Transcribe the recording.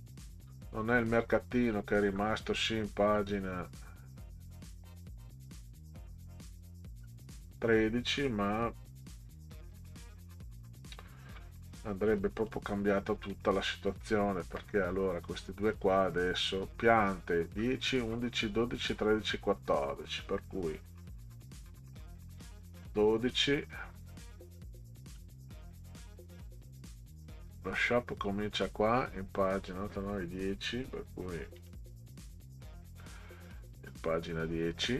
Non è il mercatino che è rimasto sì in pagina 13, ma andrebbe proprio cambiata tutta la situazione, perché allora questi due qua adesso piante 10, 11, 12, 13, 14, per cui 12 lo shop comincia qua in pagina 8, 9, 10, per cui in pagina 10